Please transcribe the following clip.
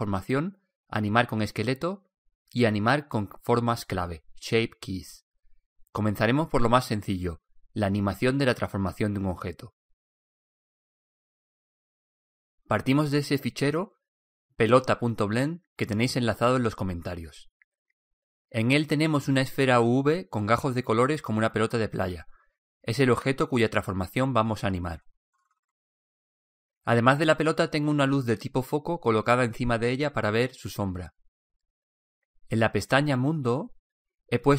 formación, animar con esqueleto y animar con formas clave, shape keys. Comenzaremos por lo más sencillo, la animación de la transformación de un objeto. Partimos de ese fichero pelota.blend que tenéis enlazado en los comentarios. En él tenemos una esfera UV con gajos de colores como una pelota de playa. Es el objeto cuya transformación vamos a animar. Además de la pelota tengo una luz de tipo foco colocada encima de ella para ver su sombra. En la pestaña Mundo he puesto